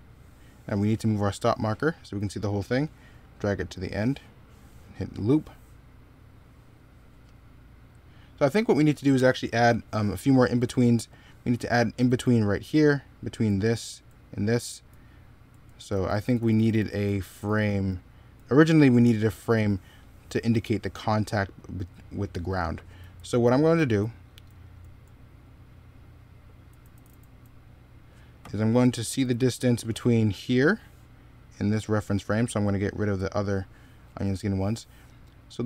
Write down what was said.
And we need to move our stop marker so we can see the whole thing. Drag it to the end, hit loop. So I think what we need to do is actually add a few more in-betweens. We need to add in-between right here, between this and this. So I think we needed a frame. Originally we needed a frame to indicate the contact with the ground. So what I'm going to do is I'm going to see the distance between here and this reference frame. So I'm going to get rid of the other onion skin ones.